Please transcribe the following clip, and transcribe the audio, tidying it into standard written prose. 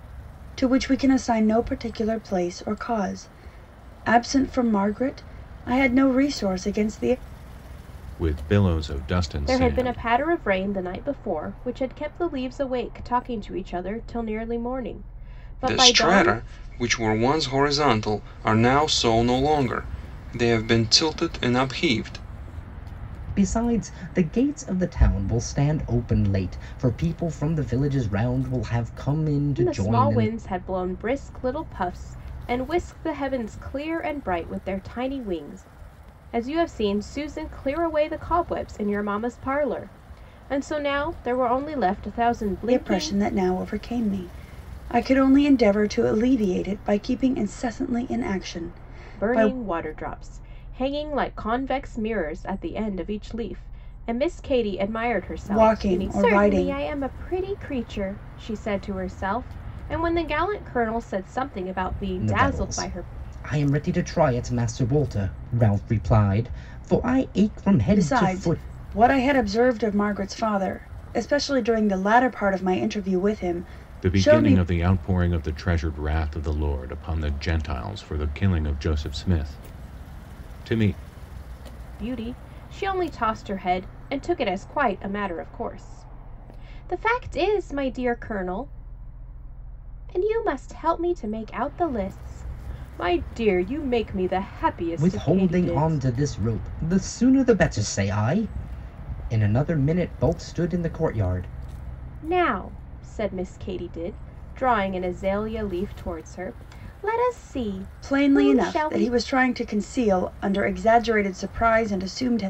to which we can assign no particular place or cause. Absent from Margaret, I had no resource against the... With billows of dust and sand. There had been a patter of rain the night before, which had kept the leaves awake, talking to each other till nearly morning. But the strata, which were once horizontal, are now so no longer. They have been tilted and upheaved. Besides, the gates of the town will stand open late, for people from the villages round will have come in to join in. The small winds had blown brisk little puffs, and whisked the heavens clear and bright with their tiny wings. As you have seen Susan clear away the cobwebs in your mamma's parlor. And so now there were only left 1,000 blinking... The oppression that now overcame me. I could only endeavor to alleviate it by keeping incessantly in action. Burning water drops, hanging like convex mirrors at the end of each leaf, and Miss Katy admired herself. Walking or riding. Certainly I am a pretty creature, she said to herself, and when the gallant colonel said something about being dazzled by her... I am ready to try it, Master Walter, Ralph replied, for I ache from head to foot. What I had observed of Margaret's father, especially during the latter part of my interview with him, the beginning of the outpouring of the treasured wrath of the Lord upon the Gentiles for the killing of Joseph Smith. To me, Beauty, she only tossed her head and took it as quite a matter of course. The fact is, my dear Colonel, and you must help me to make out the lists. My dear, you make me the happiest. With holding on to this rope, the sooner the better, say I. In another minute, both stood in the courtyard. Now, said Miss Katydid, drawing an azalea leaf towards her, let us see. Plainly enough that he was trying to conceal, under exaggerated surprise and assumed